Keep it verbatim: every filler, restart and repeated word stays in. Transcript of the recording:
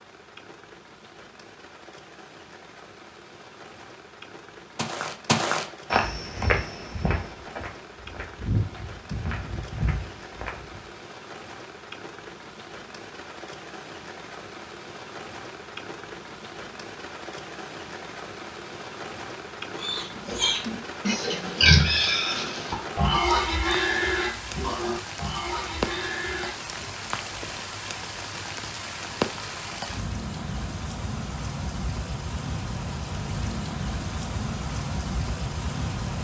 (no speech)